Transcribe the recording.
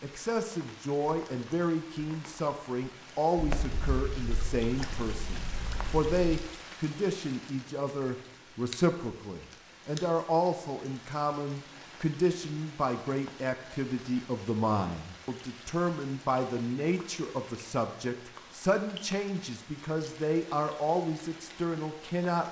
Excessive joy and very keen suffering always occur in the same person, for they condition each other reciprocally and are also in common conditioned by great activity of the mind. Determined by the nature of the subject, sudden changes, because they are always external, cannot